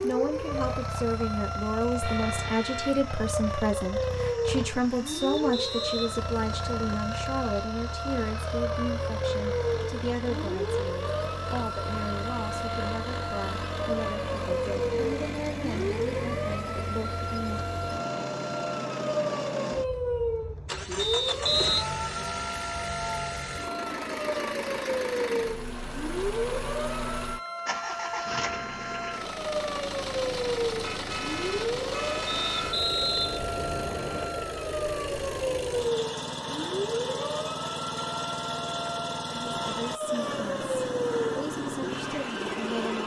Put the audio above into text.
No one could help observing that Laura was the most agitated person present. She trembled so much that she was obliged to lean on Charlotte, and her tears gave the infection to the other bridesmaids. All but Mary Ross, who could never cry, when other people did, and even her hand looked painful.